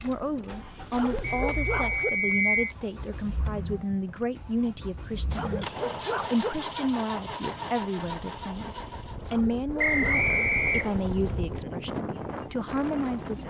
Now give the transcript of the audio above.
Moreover, almost all the sects of the United States are comprised within the great unity of Christianity, and Christian morality is everywhere the same; and man will endeavor, if I may use the expression, to harmonize this